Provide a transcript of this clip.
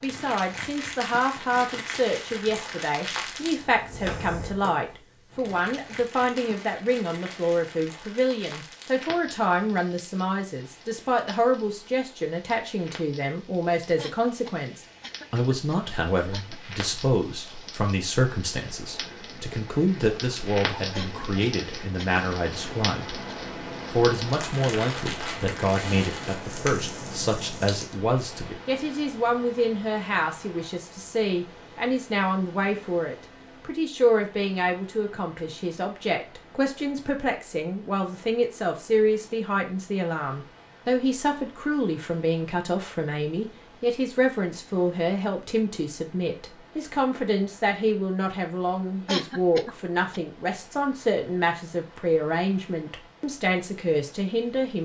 Besides, since the half-hearted search of yesterday, new facts have come to light. For one, the finding of that ring on the floor of Phil's pavilion. So for a time run the surmises, despite the horrible suggestion attaching to them almost as a consequence. I was not, however, disposed, from these circumstances, to conclude that this world had been created in the manner I described. For it is much more likely that God made it at the first such as it was to be. Yet it is one within her house he wishes to see, and is now on the way for it, pretty sure of being able to accomplish his object. Questions perplexing, while the thing itself seriously heightens the alarm. Though he suffered cruelly from being cut off from Amy, yet his reverence for her helped him to submit. His confidence that he will not have long his walk for nothing rests on certain matters of prearrangement. Circumstance occurs to hinder him